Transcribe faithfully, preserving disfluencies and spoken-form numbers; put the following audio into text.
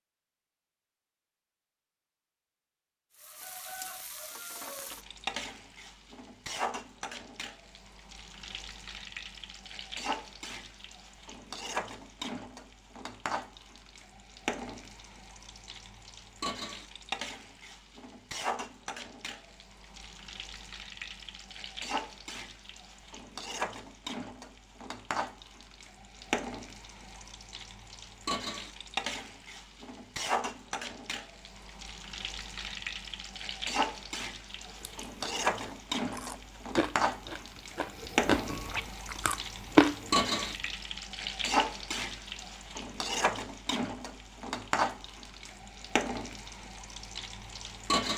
(no speech)